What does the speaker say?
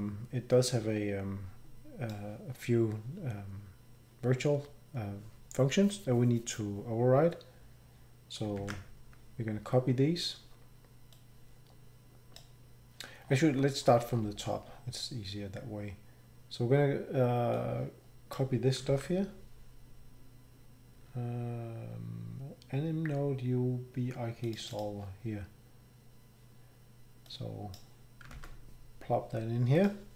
It does have a few virtual functions that we need to override. So we're going to copy these. Actually, let's start from the top. It's easier that way. So we're going to copy this stuff here. Anim node UBIK solver here. So plop that in here.